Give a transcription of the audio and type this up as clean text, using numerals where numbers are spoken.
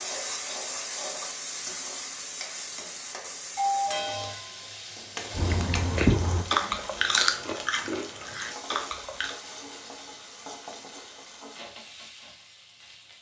(no speech)